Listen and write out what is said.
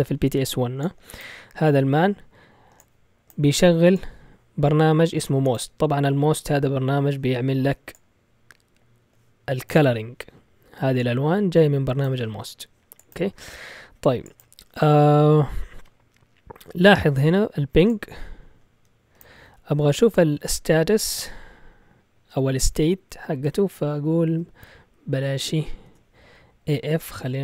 في البي تي اس 1. هذا المان بيشغل برنامج اسمه موست. طبعا الموست هذا برنامج بيعمل لك الكالرينج، هذه الالوان جاي من برنامج الموست. اوكي طيب لاحظ هنا البينج، ابغى اشوف الستاتس او الستيت حقته، فاقول بلاشي AF، خلينا